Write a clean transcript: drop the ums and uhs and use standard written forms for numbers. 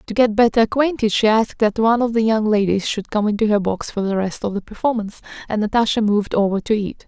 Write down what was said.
To get better acquainted, she asked that one of the young ladies should come into her box for the rest of the performance, and Natasha moved over to it.